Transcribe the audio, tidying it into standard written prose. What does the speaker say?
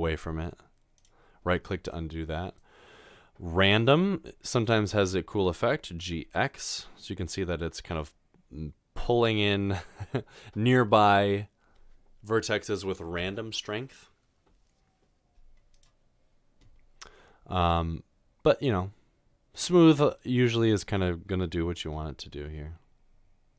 away from it. Right click to undo that. Random sometimes has a cool effect, GX, so you can see that it's kind of pulling in nearby vertexes with random strength. But you know, smooth usually is kind of gonna do what you want it to do here.